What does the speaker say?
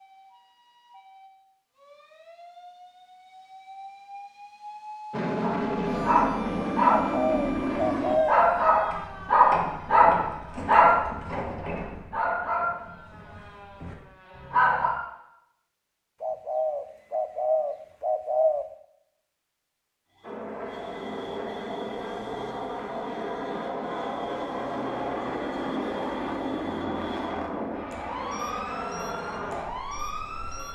(no speech)